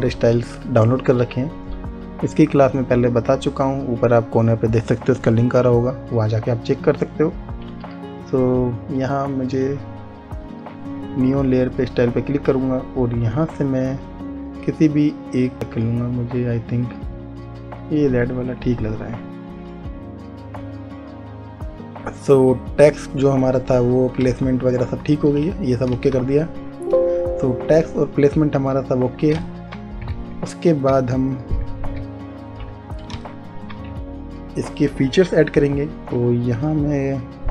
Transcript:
Styles download कर रखे हैं। इसकी क्लास में पहले बता चुका हूँ, ऊपर आप कोने पे देख सकते हो, उसका लिंक आ रहा होगा, वहाँ जाके आप चेक कर सकते हो। तो यहाँ मुझे नियॉन लेयर पे स्टाइल पे क्लिक करूँगा और यहाँ से मैं किसी भी एक कर लूँगा। मुझे आई थिंक ये रेड वाला ठीक लग रहा है। सो टेक्स्ट जो हमारा था वो प्लेसमेंट वगैरह सब ठीक हो गई है, ये सब ओके कर दिया। तो टेक्स्ट और प्लेसमेंट हमारा सब ओके है। उसके बाद हम इसके फीचर्स ऐड करेंगे। तो यहाँ मैं